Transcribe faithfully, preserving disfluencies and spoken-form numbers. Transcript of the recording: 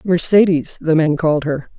Mercedes, the men called her.